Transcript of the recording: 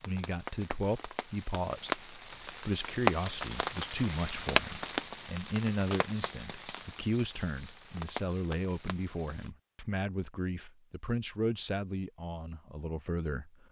When he got to the 12th, he paused, but his curiosity was too much for him, and in another instant, the key was turned, and the cellar lay open before him. Mad with grief, the prince rode sadly on a little further,